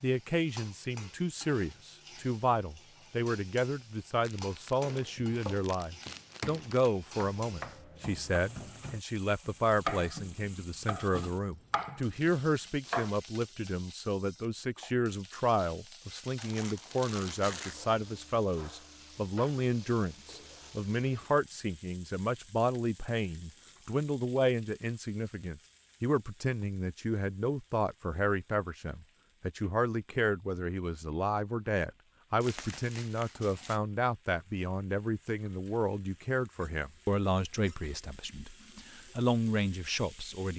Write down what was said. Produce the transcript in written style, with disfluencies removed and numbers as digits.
The occasion seemed too serious, too vital. They were together to decide the most solemn issue in their lives. "Don't go for a moment," she said, and she left the fireplace and came to the center of the room. To hear her speak to him uplifted him so that those 6 years of trial, of slinking into corners out of the sight of his fellows, of lonely endurance, of many heart-sinkings and much bodily pain, dwindled away into insignificance. "You were pretending that you had no thought for Harry Feversham, that you hardly cared whether he was alive or dead. I was pretending not to have found out that beyond everything in the world you cared for him." Or a large drapery establishment. A long range of shops already